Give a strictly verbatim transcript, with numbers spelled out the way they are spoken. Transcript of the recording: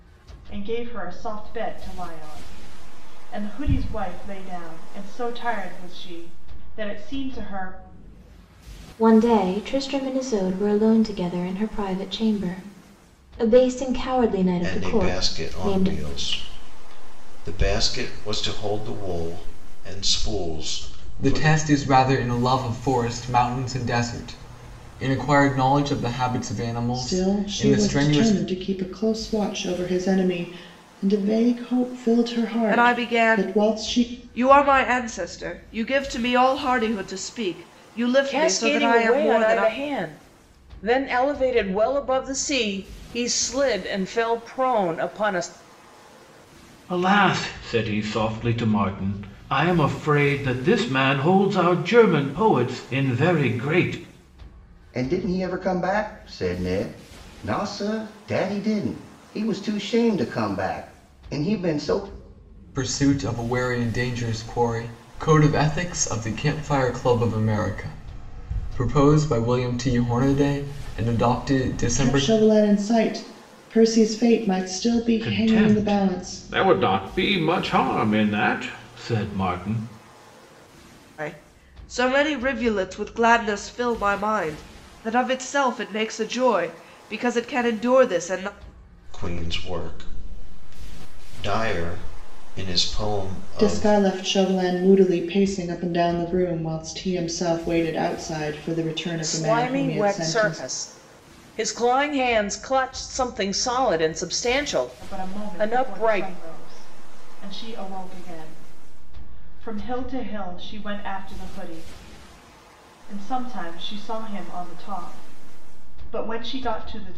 and gave her a soft bed to lie on. And the hoodie's wife lay down, and so tired was she, that it seemed to her. One day Tristram and Isolde were alone together in her private chamber. A base and cowardly knight of the court, and a basket on wheels. The basket was to hold the wool and spools. The test is rather in a love of forest, mountains, and desert, in acquired knowledge of the habits of animals. Still, she was strenuous... determined to keep a close watch over his enemy, and a vague hope filled her heart. And I began, that whilst she... You are my ancestor. You give to me all hardihood to speak. You lift me so that I am more than a hand. Then, elevated well above the sea, he slid and fell prone upon us. Alas, said he softly to Martin, I am afraid that this man holds our German poets in very great. And didn't he ever come back? Said Ned. No, sir, Daddy didn't. He was too ashamed to come back. And he'd been so... Pursuit of a wary and dangerous quarry. Code of Ethics of the Campfire Club of America. Proposed by William T. Hornaday and adopted December... Kept Chauvelin in sight. Percy's fate might still be Contempt. hanging in the balance. There would not be much harm in that, said Martin. So many rivulets with gladness fill my mind, that of itself it makes a joy, because it can endure this and not... Queen's work. Dyer, in his poem of... Descartes left Chauvelin moodily pacing up and down the room, whilst he himself waited outside for the return of the man whom he had wet sentenced. Surface. His clawing hands clutched something solid and substantial, but a moment an upright... The sun rose, and she awoke again. From hill to hill she went after the hoodie, and sometimes she saw him on the top. But when she got to the